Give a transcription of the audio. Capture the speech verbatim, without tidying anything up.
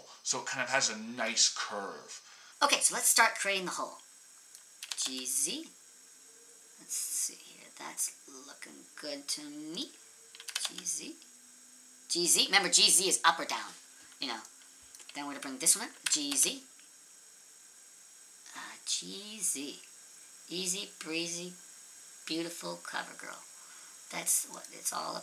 so it kind of has a nice curve. Okay, so let's start creating the hole. G Z. Let's see here. That's looking good to me. G Z. G Z. Remember, G Z is up or down. You know. Then we're going to bring this one up. G Z. Uh, G Z. Easy breezy, beautiful cover girl. That's what it's all about.